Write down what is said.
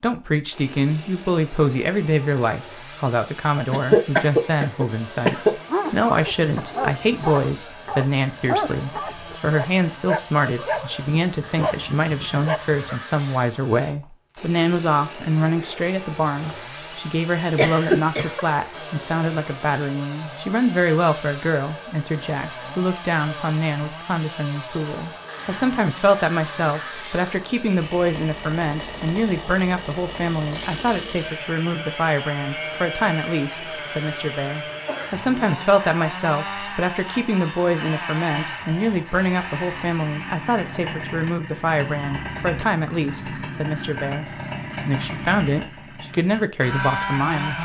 "Don't preach, Deacon. You bully Posey every day of your life," called out the Commodore, who just then hove in sight. "No, I shouldn't. I hate boys," said Nan fiercely, for her hand still smarted, and she began to think that she might have shown her courage in some wiser way. But Nan was off, and running straight at the barn. She gave her head a blow that knocked her flat, and sounded like a battering ram. "She runs very well for a girl," answered Jack, who looked down upon Nan with condescending approval. "I've sometimes felt that myself, but after keeping the boys in a ferment, and nearly burning up the whole family, I thought it safer to remove the firebrand, for a time at least," said Mr. Bear. "I've sometimes felt that myself, but after keeping the boys in a ferment, and nearly burning up the whole family, I thought it safer to remove the firebrand, for a time at least," said Mr. Bear. And if she found it, she could never carry the box a mile.